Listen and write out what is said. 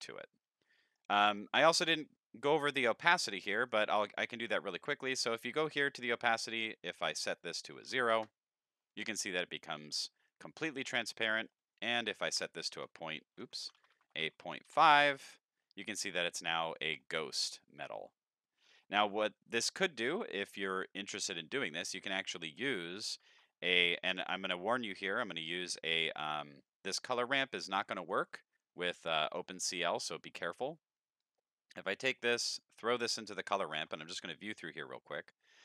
to it. I also didn't go over the opacity here, but I can do that really quickly. So if you go here to the opacity, if I set this to a 0, you can see that it becomes completely transparent. And if I set this to a 0.5, you can see that it's now a ghost metal. Now what this could do, if you're interested in doing this, you can actually use and I'm going to warn you here, I'm going to use this color ramp is not going to work with OpenCL, so be careful. If I take this, throw this into the color ramp, and I'm just going to view through here real quick.